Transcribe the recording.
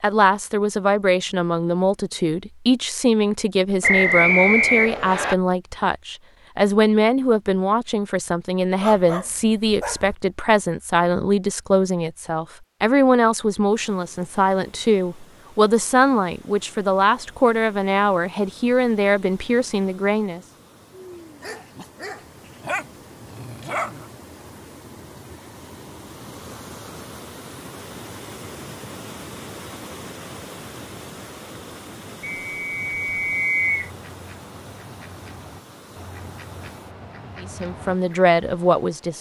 At last there was a vibration among the multitude, each seeming to give his neighbor a momentary aspen-like touch, as when men who have been watching for something in the heavens see the expected present silently disclosing itself. Everyone else was motionless and silent too, while the sunlight, which for the last quarter of an hour had here and there been piercing the grayness, him from the dread of what was distant.